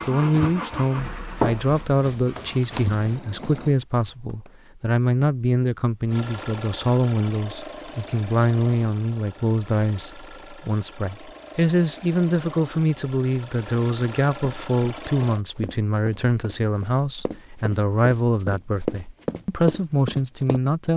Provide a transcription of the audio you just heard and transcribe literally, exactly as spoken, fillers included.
But when we reached home, I dropped out of the chaise behind as quickly as possible, that I might not be in their company before the solemn windows, looking blindly on me like those that I once bright. It is even difficult for me to believe that there was a gap of full two months between my return to Salem House and the arrival of that birthday. Impressive motions to me not to